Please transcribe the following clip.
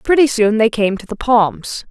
Pretty soon they came to the palms.